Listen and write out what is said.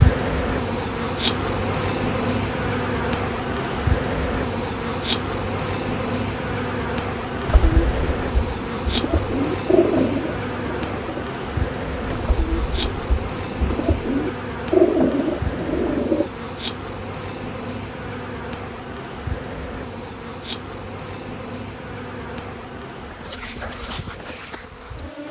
(no speech)